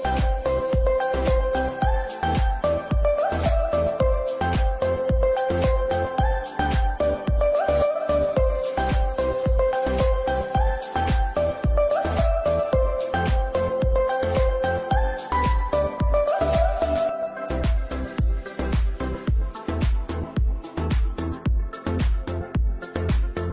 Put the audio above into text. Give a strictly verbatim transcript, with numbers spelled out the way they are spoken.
(no speech)